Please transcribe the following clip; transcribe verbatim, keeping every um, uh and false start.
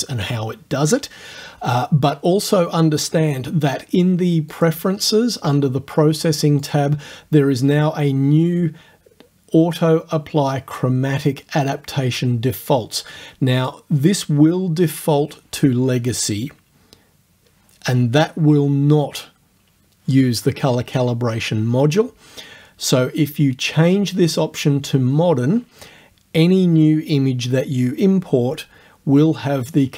and how it does it, uh, but also understand that in the preferences under the processing tab, there is now a new auto apply chromatic adaptation defaults. Now this will default to legacy, and that will not use the color calibration module. So if you change this option to modern, any new image that you import will have the